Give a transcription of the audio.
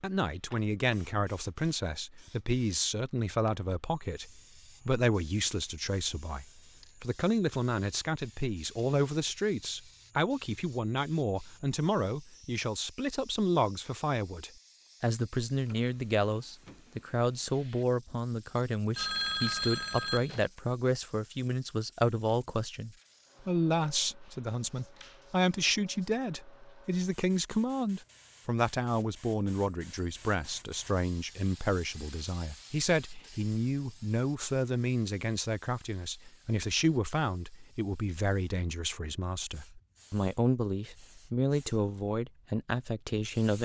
At night, when he again carried off the princess, the peas certainly fell out of her pocket, but they were useless to trace her by, for the cunning little man had scattered peas all over the streets. "I will keep you one night more, and tomorrow you shall split up some logs for firewood." As the prisoner neared the gallows, the crowd so bore upon the cart in which he stood upright that progress for a few minutes was out of all question. "Alas," said the huntsman, "I am to shoot you dead. It is the king's command." From that hour was born in Roderick Drew's breast a strange, imperishable desire. He said he knew no further means against their craftiness, and if the shoe were found, it would be very dangerous for his master. My own belief, merely to avoid an affectation of